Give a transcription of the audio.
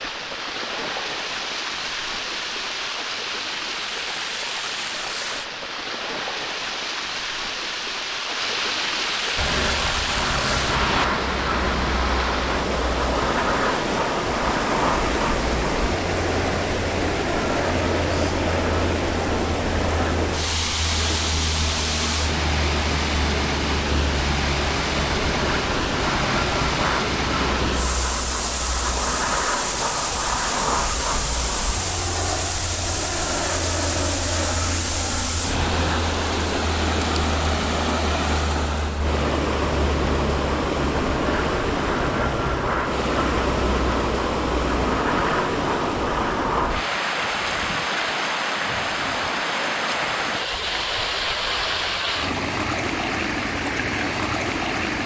(no speech)